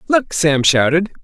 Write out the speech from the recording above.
Look, Sam shouted.